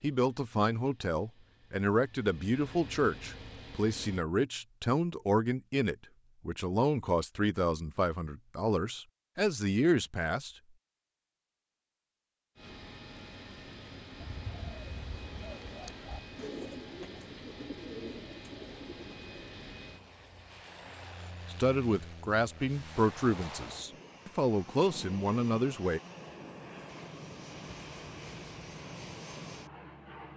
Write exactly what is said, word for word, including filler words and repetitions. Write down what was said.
He built a fine hotel and erected a beautiful church, placing a rich, toned organ in it, which alone cost three thousand five hundred dollars. As the years passed, studded with grasping protuberances, follow close in one another's wake.